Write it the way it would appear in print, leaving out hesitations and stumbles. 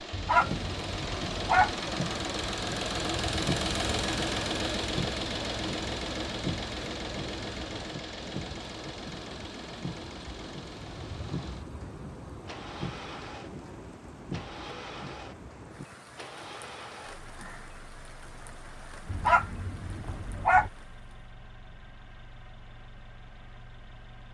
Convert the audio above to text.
(no speech)